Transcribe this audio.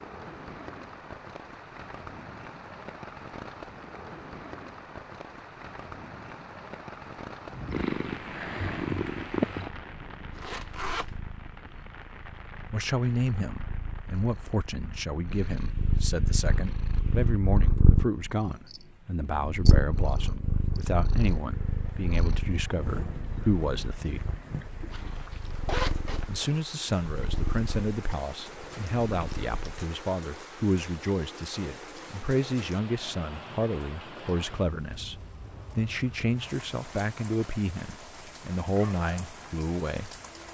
"What shall we name him, and what fortune shall we give him?" said the second. But every morning the fruit was gone, and the boughs were bare of blossom, without anyone being able to discover who was the thief. As soon as the sun rose, the prince entered the palace and held out the apple to his father, who was rejoiced to see it, and praised his youngest son heartily for his cleverness. Then she changed herself back into a peahen, and the whole 9 flew away.